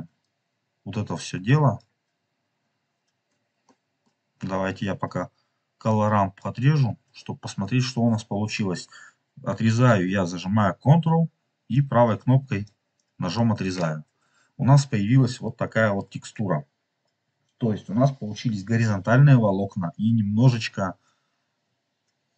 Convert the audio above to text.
вот это все дело. Давайте я пока колорамп отрежу, чтобы посмотреть, что у нас получилось. Отрезаю, я зажимаю Ctrl и правой кнопкой ножом отрезаю. У нас появилась вот такая вот текстура. То есть у нас получились горизонтальные волокна и немножечко